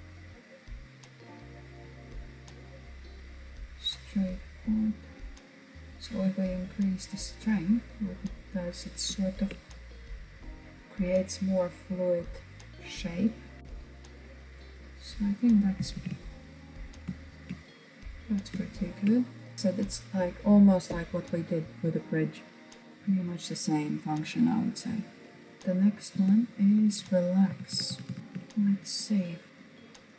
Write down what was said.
straight chord. So if I increase the strength, what it does, it sort of creates more fluid shape. So I think that's pretty good. So it's like almost like what we did with the bridge. Pretty much the same function, I would say. The next one is relax. Let's see.